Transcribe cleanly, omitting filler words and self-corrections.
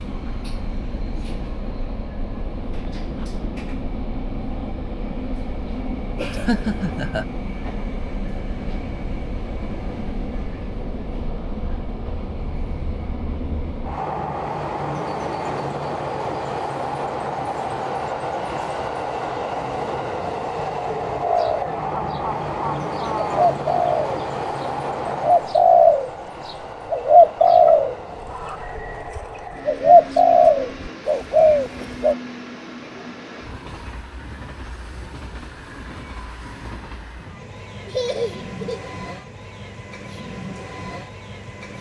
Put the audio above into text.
(no speech)